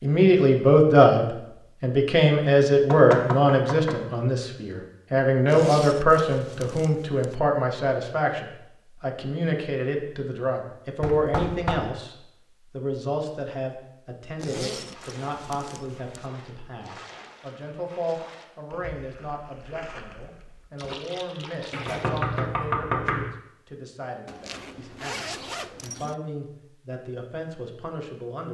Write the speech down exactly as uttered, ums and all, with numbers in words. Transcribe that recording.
Immediately both died and became, as it were, non-existent on this sphere. Having no other person to whom to impart my satisfaction, I communicated it to the driver. If it were anything else, the results that have attended it could not possibly have come to pass. A gentle fall of rain is not objectionable, and a warm mist that's on their favorite retreats to decide it. And finding that the offense was punishable under